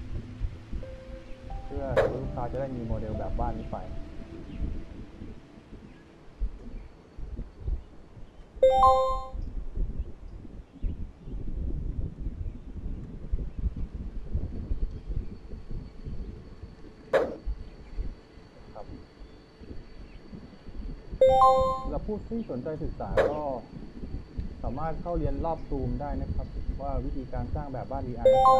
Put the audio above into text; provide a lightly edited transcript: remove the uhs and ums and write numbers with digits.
เพื่อลูกค้าจะได้มีโมเดลแบบบ้านนี้ไปและผู้ที่สนใจศึกษาก็สามารถเข้าเรียนรอบซูมได้นะครับว่าวิธีการสร้างแบบบ้าน DIY